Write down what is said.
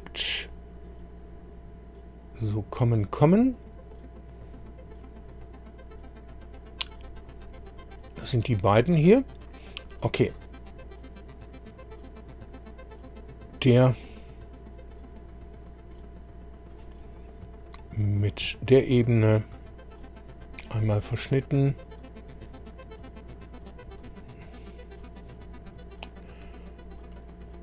So, kommen. Das sind die beiden hier. Okay. Der mit der Ebene einmal verschnitten.